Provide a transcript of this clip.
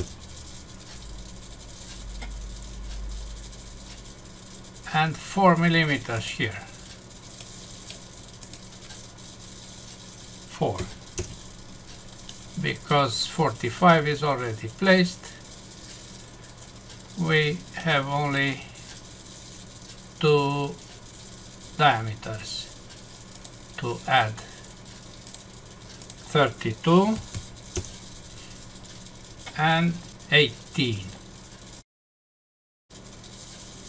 and 4 millimeters here. 4, because 45 is already placed. We have only 2 diameters to add. 32 and 18.